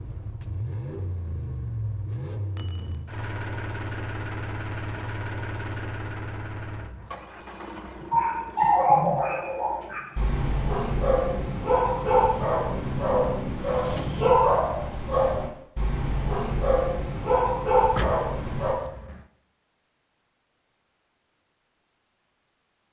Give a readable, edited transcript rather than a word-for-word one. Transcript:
(no speech)